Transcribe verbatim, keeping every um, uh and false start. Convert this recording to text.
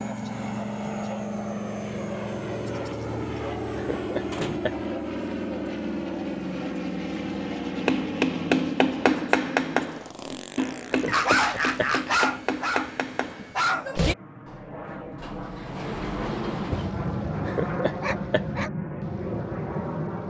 After you have been talking about